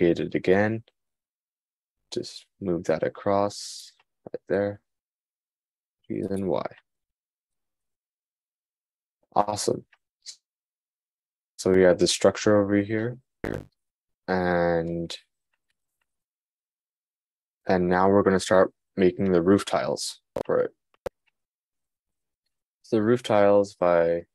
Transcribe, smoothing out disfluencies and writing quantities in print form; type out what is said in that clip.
duplicate it again. Just move that across right there. G and Y. Awesome. So we have the structure over here, and now we're going to start making the roof tiles for it. So the roof tiles, if I